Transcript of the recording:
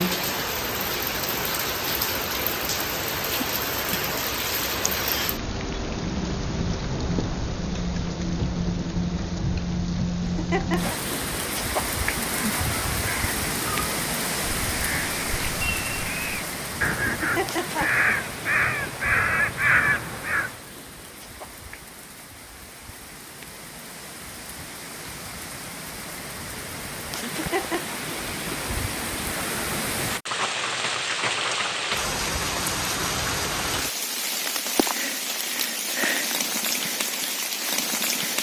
(no speech)